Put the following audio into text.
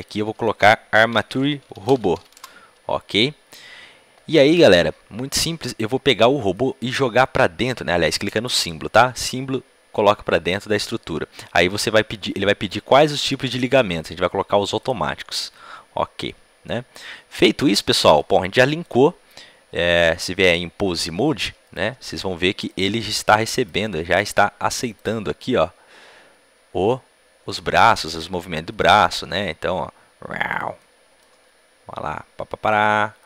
Aqui eu vou colocar Armature Robô. Ok. E aí, galera, muito simples. Eu vou pegar o robô e jogar para dentro, né? Aliás, clica no símbolo, tá? Símbolo, coloca para dentro da estrutura. Aí você vai pedir, ele vai pedir quais os tipos de ligamentos. A gente vai colocar os automáticos. Ok, né? Feito isso, pessoal, bom, a gente já linkou. Se vier em Pose Mode, né? Vocês vão ver que ele está recebendo, já está aceitando aqui, ó, os braços, os movimentos do braço, né? Então, ó, olha lá,